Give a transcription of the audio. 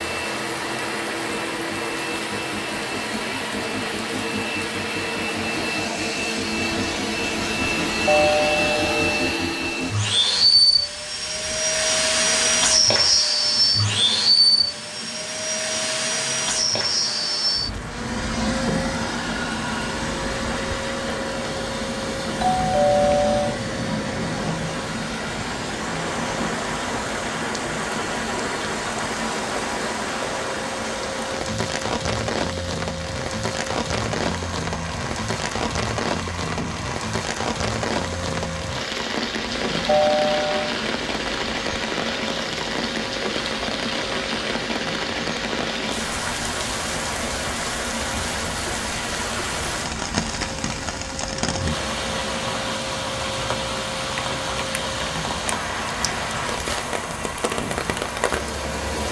(no speech)